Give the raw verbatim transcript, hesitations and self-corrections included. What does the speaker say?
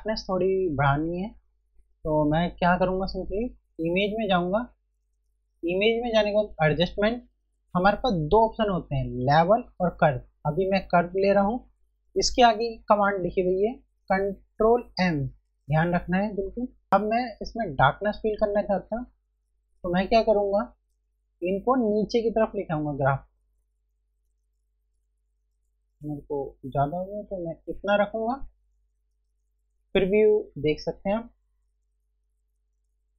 Thickness थोड़ी बढ़ानी है, तो मैं क्या करूँगा, सिंपली इमेज में जाऊँगा। इमेज में जाने के बाद एडजस्टमेंट, हमारे पास दो ऑप्शन होते हैं, लेवल और कर्व। अभी मैं कर्व ले रहा हूँ। इसके आगे कमांड लिखी हुई है कंट्रोल एम, ध्यान रखना है बिल्कुल। अब मैं इसमें डार्कनेस फील करना चाहता हूँ, तो मैं क्या करूँगा, इनको नीचे की तरफ लिखाऊंगा ग्राफ। मेरे को ज़्यादा हो गया तो मैं इतना रखूँगा। प्रीव्यू देख सकते हैं आप,